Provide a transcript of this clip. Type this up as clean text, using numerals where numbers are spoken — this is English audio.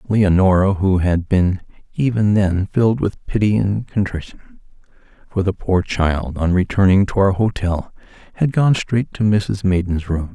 Leonora, who had been even then filled with pity and contrition for the poor child, on returning to our hotel, had gone straight to Mrs. Maiden's room.